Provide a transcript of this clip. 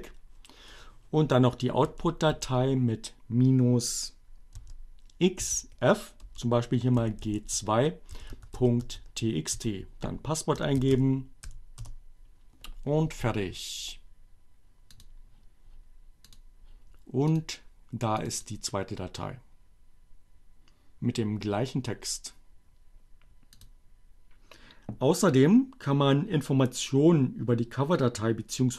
Und dann noch die Output-Datei mit -xf, zum Beispiel hier mal g2.txt. Dann Passwort eingeben und fertig. Und da ist die zweite Datei mit dem gleichen Text. Außerdem kann man Informationen über die Coverdatei bzw.